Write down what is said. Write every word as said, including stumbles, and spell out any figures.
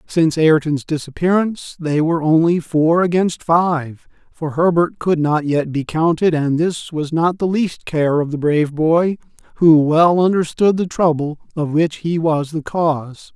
Since Ayrton's disappearance, they were only four against five, for Herbert could not yet be counted, and this was not the least care of the brave boy, who well understood the trouble of which he was the cause.